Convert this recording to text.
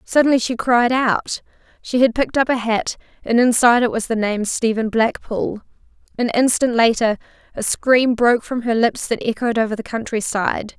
Suddenly she cried out. She had picked up a hat, and inside it was the name Stephen Blackpool. An instant later, a scream broke from her lips that echoed over the countryside.